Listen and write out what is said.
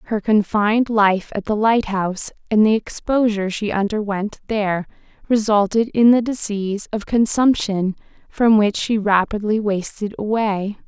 Her confined life at the lighthouse and the exposure she underwent there resulted in the disease of consumption, from which she rapidly wasted away.